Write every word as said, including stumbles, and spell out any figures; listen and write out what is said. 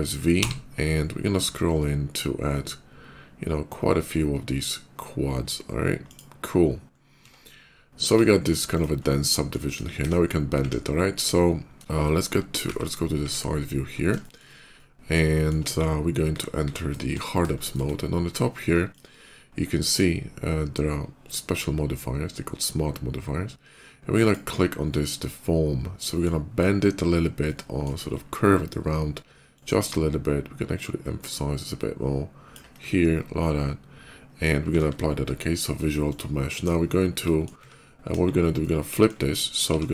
V, and we're gonna scroll in to add, you know, quite a few of these quads. All right, cool. So we got this kind of a dense subdivision here. Now we can bend it. All right, so uh, let's get to let's go to the side view here, and uh, we're going to enter the hard ups mode. And on the top here, you can see uh, there are special modifiers. They're called smart modifiers. And we're gonna click on this deform. So we're gonna bend it a little bit, or sort of curve it around just a little bit. We can actually emphasize this a bit more here, like that. And we're gonna apply that. Okay, so visual to mesh. Now we're going to, uh, what we're gonna do, we're gonna flip this. So we're